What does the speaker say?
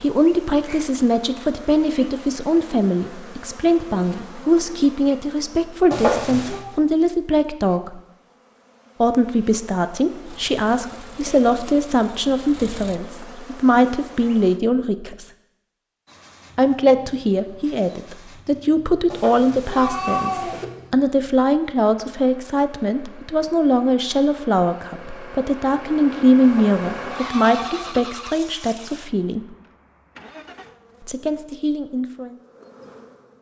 He only practices magic for the benefit of his own family, explained Bungle, who was keeping at a respectful distance from the little black dog. "Oughtn't we be starting?" she asked, with a lofty assumption of indifference. It might have been Lady Ulrica's. "I'm glad to hear," he added, "that you put it all in the past tense." Under the flying clouds of her excitement it was no longer a shallow flower cup, but a darkening gleaming mirror that might give back strange depths of feeling. "It's against the healing influence